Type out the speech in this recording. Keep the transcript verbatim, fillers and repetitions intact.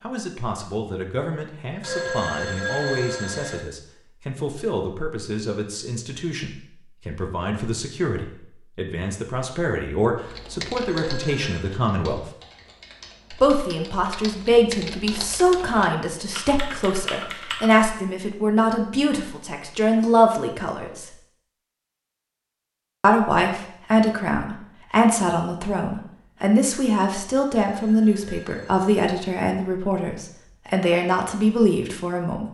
How is it possible that a government half supplied and always necessitous can fulfill the purposes of its institution, can provide for the security, advance the prosperity, or support the reputation of the Commonwealth? Both the impostors begged him to be so kind as to step closer, and asked him if it were not a beautiful texture and lovely colors. Got a wife and a crown, and sat on the throne, and this we have still damp from the newspaper of the editor and the reporters, and they are not to be believed for a moment.